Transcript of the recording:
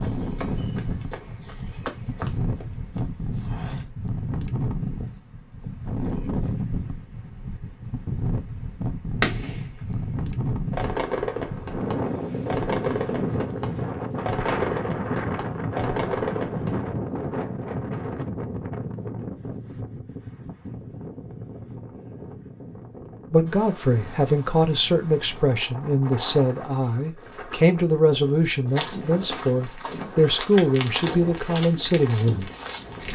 But Godfrey, having caught a certain expression in the said eye, came to the resolution that thenceforth their schoolroom should be the common sitting room,